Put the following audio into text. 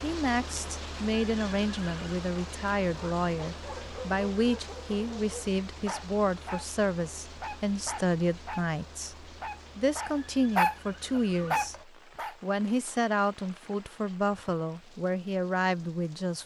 He next made an arrangement with a retired lawyer, by which he received his board for service and studied nights. This continued for 2 years. When he set out on foot for Buffalo, where he arrived with just